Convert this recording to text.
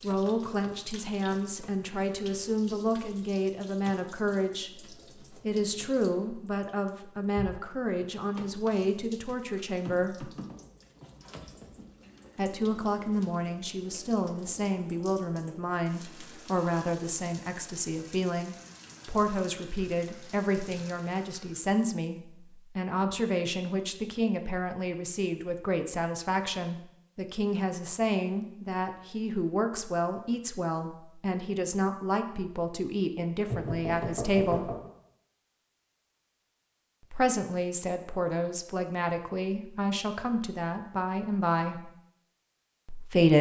Raoul clenched his hands and tried to assume the look and gait of a man of courage. It is true, but of a man of courage on his way to the torture chamber. At 2 o'clock in the morning she was still in the same bewilderment of mind, or rather the same ecstasy of feeling. Porthos repeated, "Everything your Majesty sends me," an observation which the king apparently received with great satisfaction. The king has a saying that he who works well eats well, and he does not like people to eat indifferently at his table. "Presently," said Porthos, phlegmatically. "I shall come to that by and by." Faded.